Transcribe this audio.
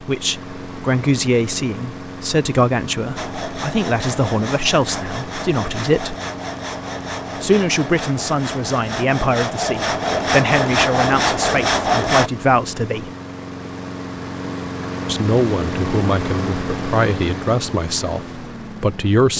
which Grangousier, seeing, said to Gargantua, "I think that is the horn of a shell snail. Do not eat it. Sooner shall Britain's sons resign the empire of the sea, than Henry shall renounce his faith and plighted vows to thee." "There is no one to whom I can with propriety address myself, but to your